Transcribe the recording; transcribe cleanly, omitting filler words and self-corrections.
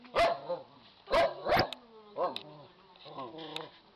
(no speech)